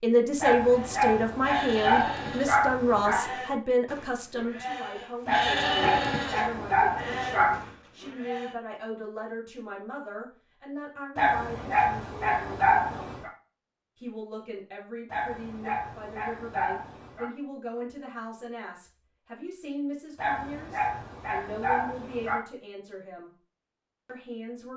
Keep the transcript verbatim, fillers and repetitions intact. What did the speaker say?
In the disabled state of my hand, Miss Dunross had been accustomed to write home for me. She knew that I owed a letter to my mother, and that I relied on him. He will look in every pretty nook by the riverbank, then he will go into the house and ask, "Have you seen Missus Conyers?" And no one will be able to answer him. Her hands were